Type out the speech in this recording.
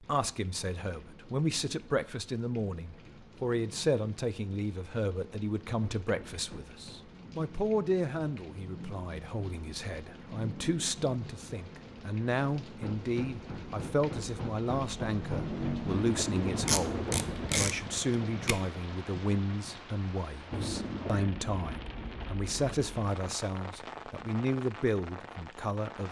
"Ask him," said Herbert, "when we sit at breakfast in the morning," for he had said on taking leave of Herbert that he would come to breakfast with us. "My poor dear Handel," he replied, holding his head, "I am too stunned to think." And now, indeed, I felt as if my last anchor were loosening its hold, and I should soon be driving with the winds and waves at the same time, and we satisfied ourselves that we knew the build and colour of